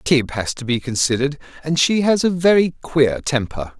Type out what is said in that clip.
Tib has to be considered, and she has a very queer temper.